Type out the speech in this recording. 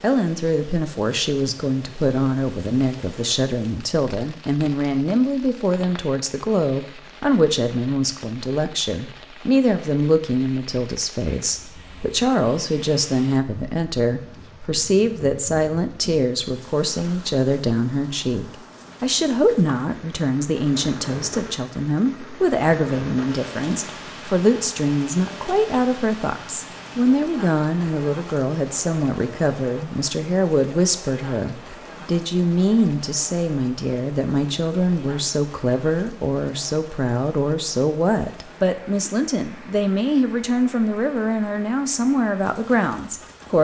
Ellen threw the pinafore she was going to put on over the neck of the shuddering Matilda, and then ran nimbly before them towards the globe on which Edmund was going to lecture, neither of them looking in Matilda's face. But Charles, who just then happened to enter, perceived that silent tears were coursing each other down her cheek. "I should hope not," returns the ancient toast of Cheltenham, with aggravating indifference, for lute-string is not quite out of her thoughts. When they were gone, and the little girl had somewhat recovered, Mr. Harewood whispered her, "Did you mean to say, my dear, that my children were so clever, or so proud, or so what?" "But, Miss Linton, they may have returned from the river and are now somewhere about the grounds."